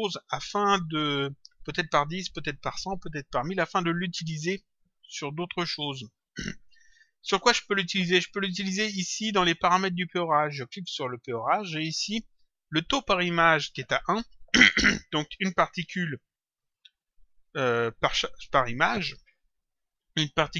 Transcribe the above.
afin de, peut-être par 10, peut-être par 100, peut-être par 1000, afin de l'utiliser sur d'autres choses. Sur quoi je peux l'utiliser? Je peux l'utiliser ici dans les paramètres du péorage. Je clique sur le péorage et ici, le taux par image qui est à 1, donc une particule par image, une particule